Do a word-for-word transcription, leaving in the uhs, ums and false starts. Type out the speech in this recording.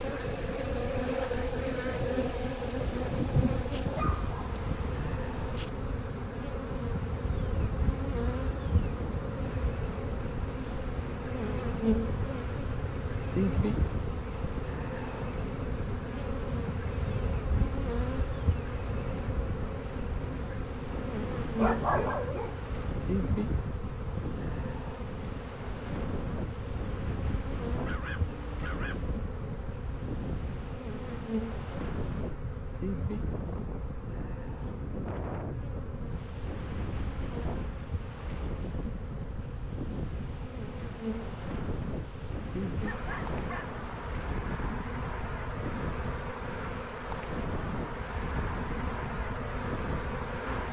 These big. These big. These big.